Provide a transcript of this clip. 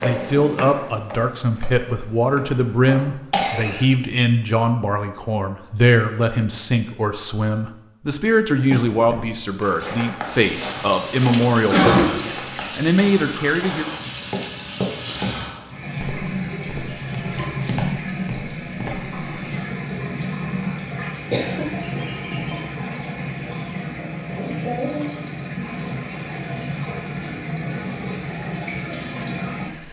They filled up a darksome pit with water to the brim. They heaved in John Barleycorn. There let him sink or swim. The spirits are usually wild beasts or birds, the face of immemorial folk, and they may either carry the